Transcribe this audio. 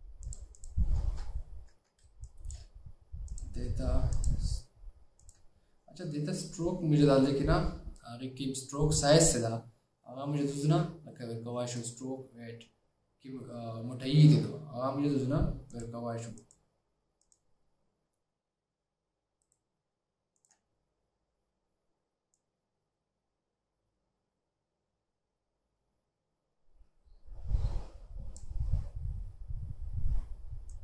देता स्ट्रोक मुझे डाल दे कि ना रिकीप स्ट्रोक साइज से दा आगा मुझे दूसरा लगा कवाशो स्ट्रोक वेट कि मोटाई दे दो आगा मुझे दूसरा कवाशो